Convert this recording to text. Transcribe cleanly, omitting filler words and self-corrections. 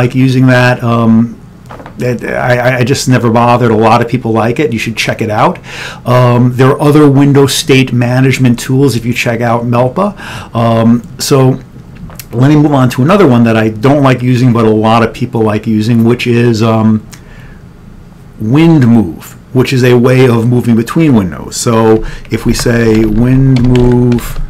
like using that. I just never bothered. A lot of people like it. You should check it out. There are other Windows state management tools if you check out Melpa. So let me move on to another one that I don't like using, but a lot of people like using, which is WindMove, which is a way of moving between windows. So if we say WindMove